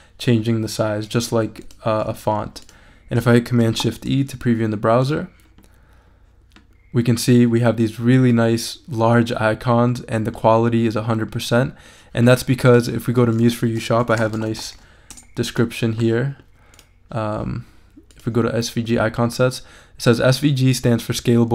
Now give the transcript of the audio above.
changing the size just like a font. And if I hit Command-Shift-E to preview in the browser, we can see we have these really nice large icons and the quality is 100%. And that's because if we go to Muse4U shop, I have a nice description here. If we go to SVG icon sets, it says SVG stands for scalable